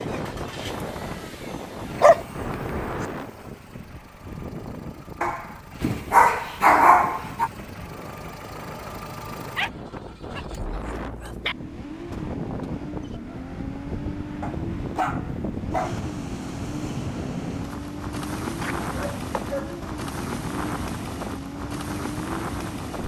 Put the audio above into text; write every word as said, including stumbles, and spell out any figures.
(no speech)